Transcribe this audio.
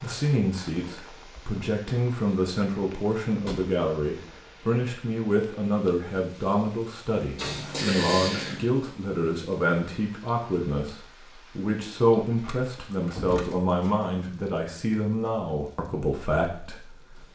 A seeing seat, projecting from the central portion of the gallery, furnished me with another hebdomadal study in large gilt letters of antique awkwardness, which so impressed themselves on my mind that I see them now. Remarkable fact,